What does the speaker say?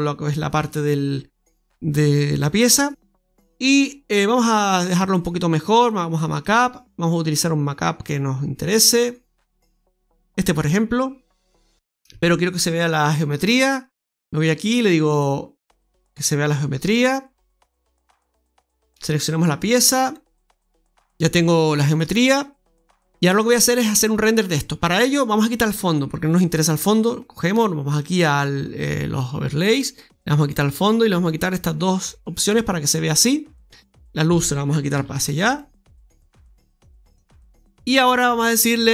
lo que es la parte de la pieza. Y vamos a dejarlo un poquito mejor. Vamos a Mockup. Vamos a utilizar un Mockup que nos interese. Este, por ejemplo. Pero quiero que se vea la geometría. Me voy aquí y le digo que se vea la geometría. Seleccionamos la pieza. Ya tengo la geometría. Y ahora lo que voy a hacer es hacer un render de esto. Para ello vamos a quitar el fondo, porque no nos interesa el fondo. Cogemos, nos vamos aquí a los overlays. Le vamos a quitar el fondo y le vamos a quitar estas dos opciones para que se vea así. La luz se la vamos a quitar para hacia allá. Y ahora vamos a decirle